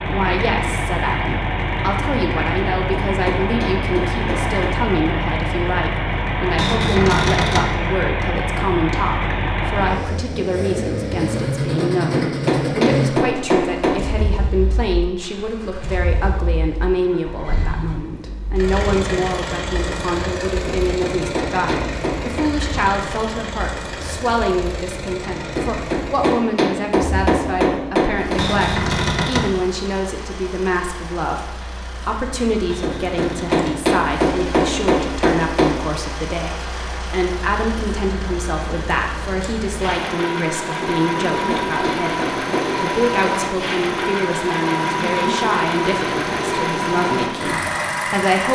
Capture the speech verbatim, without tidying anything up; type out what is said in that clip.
Why, yes, said Adam. I'll tell you what I know, because I believe you can keep a still tongue in your head if you like, and I hope you'll not let drop a word till it's common talk, for I have particular reasons against its being known. And it was quite true that if Hetty had been plain, she would have looked very ugly and unamiable at that moment, and no one's moral judgment upon her would have been in the least regard. The foolish child felt her heart swelling with discontent, for what woman was ever satisfied with apparent neglect, even when she knows it to be the mask of love? Opportunities of getting to Hetty's side would be sure to turn up in the course of the day, and Adam contented himself with that, for he disliked any risk of being joked about Hetty. The big, outspoken, fearless man was very shy and difficult as to his love-making, as I hope